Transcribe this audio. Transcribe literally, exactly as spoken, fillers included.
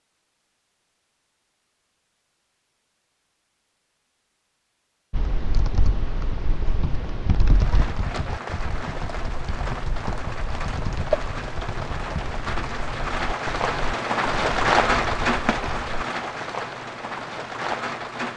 (no speech)